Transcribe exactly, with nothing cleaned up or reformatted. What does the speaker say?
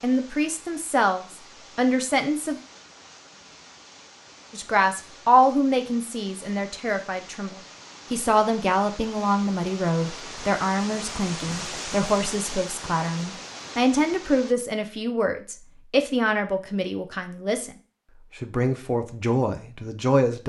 and the priests themselves, under sentence of grasp all whom they can seize, and their terrified tremble. He saw them galloping along the muddy road, their armors clinking, their horses' hoofs clattering. I intend to prove this in a few words, if the honorable committee will kindly listen. Should bring forth joy to the joyous